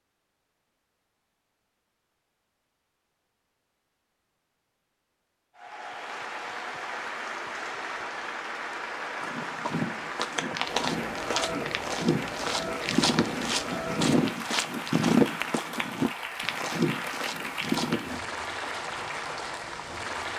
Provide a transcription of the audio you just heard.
(no speech)